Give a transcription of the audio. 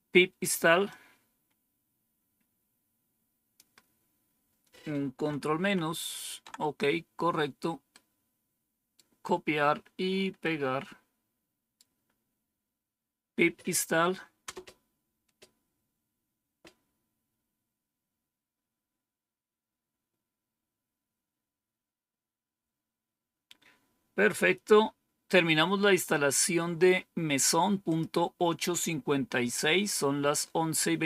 pip install, un control menos, ok, correcto, copiar y pegar, pip install, perfecto. Terminamos la instalación de Meson.856, son las 11:20.